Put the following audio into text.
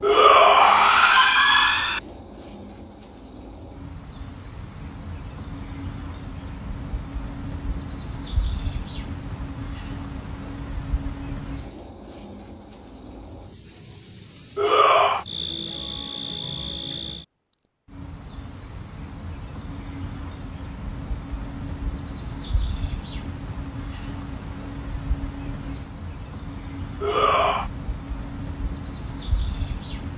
(no speech)